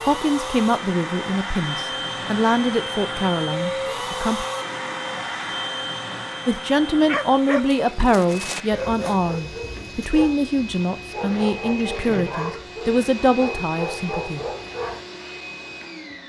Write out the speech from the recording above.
Hawkins came up the river in a pinnace and landed at Fort Caroline, with gentlemen honourably apparelled yet unarmed. Between the Huguenots and the English Puritans there was a double tie of sympathy.